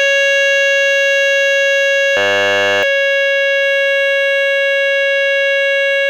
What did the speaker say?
(no speech)